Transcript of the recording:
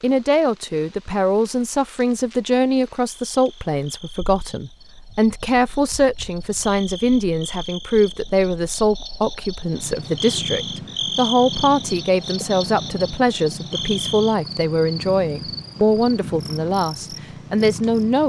In a day or two, the perils and sufferings of the journey across the salt plains were forgotten, and careful searching for signs of Indians having proved that they were the sole occupants of the district, the whole party gave themselves up to the pleasures of the peaceful life they were enjoying, more wonderful than the last, and there's no